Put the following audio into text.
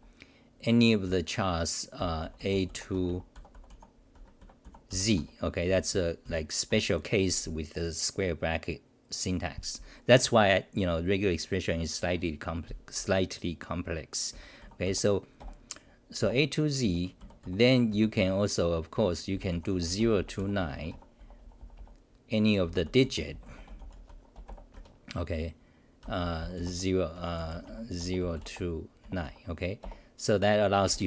any of the charts A to Z. Okay, that's a like special case with the square bracket syntax. That's why regular expression is slightly complex. Okay, so A to Z. Then you can also, of course, you can do 0 to 9, any of the digit. Okay, 0 to 9. Okay, so that allows you